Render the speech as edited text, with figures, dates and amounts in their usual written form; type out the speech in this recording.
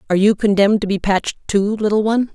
Are you condemned to be patched too, little one?